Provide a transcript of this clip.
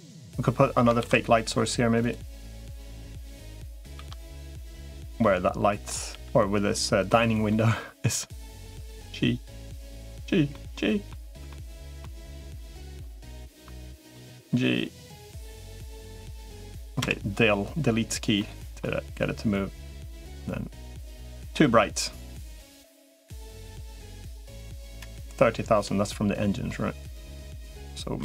We could put another fake light source here, maybe. Where that light, or with this dining window is. G. Okay, delete key to get it to move. Then too bright. 30,000, that's from the engines, right? So